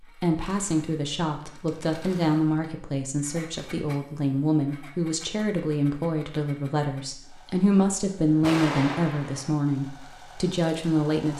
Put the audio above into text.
and passing through the shop, looked up and down the marketplace in search of the old lame woman who was charitably employed to deliver letters, and who must have been lamer than ever this morning, to judge from the lateness